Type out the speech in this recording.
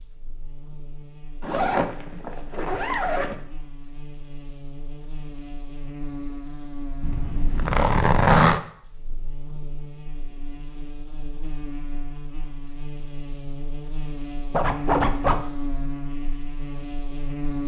(no speech)